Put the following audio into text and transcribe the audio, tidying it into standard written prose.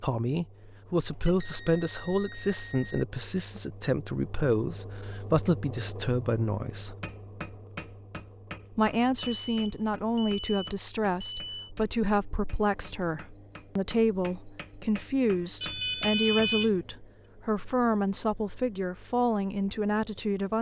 Tommy, who was supposed to spend his whole existence in a persistent attempt to repose, must not be disturbed by noise. My answer seemed not only to have distressed, but to have perplexed her. On the table, confused and irresolute, her firm and supple figure falling into an attitude of